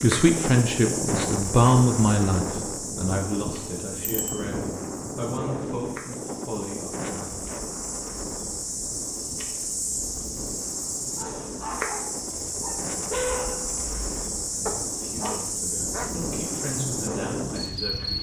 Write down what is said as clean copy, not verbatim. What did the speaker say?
Your sweet friendship was the balm of my life, and I've lost it, I fear forever, by one fault and folly after another. A few months ago, I don't keep friends with the damned, I deserve